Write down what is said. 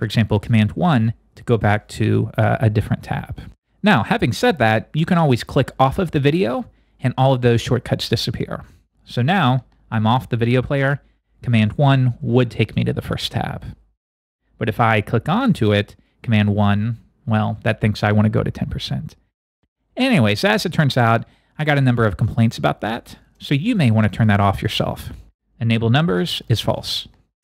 for example, Command 1 to go back to a different tab. Now, having said that, you can always click off of the video and all of those shortcuts disappear. So now I'm off the video player. Command 1 would take me to the first tab. But if I click onto it, Command 1, well, that thinks I want to go to 10%. Anyways, as it turns out, I got a number of complaints about that, so you may want to turn that off yourself. Enable numbers is false.